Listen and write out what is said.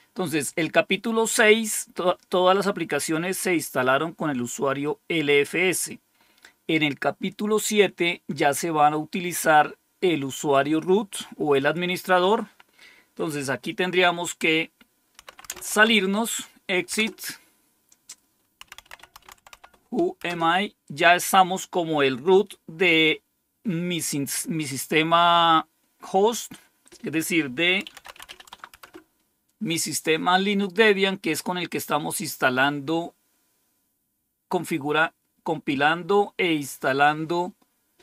Entonces, el capítulo 6, todas las aplicaciones se instalaron con el usuario LFS. En el capítulo 7 ya se van a utilizar el usuario root o el administrador. Entonces aquí tendríamos que salirnos, exit, who am I, ya estamos como el root de mi sistema host, es decir, de mi sistema Linux Debian, que es con el que estamos instalando, compilando e instalando